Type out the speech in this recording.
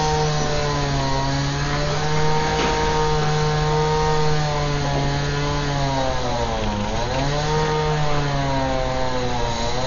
(no speech)